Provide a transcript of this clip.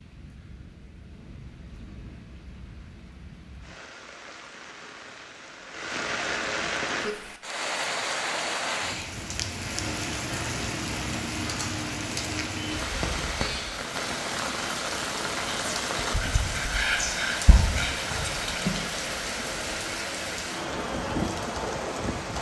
(no speech)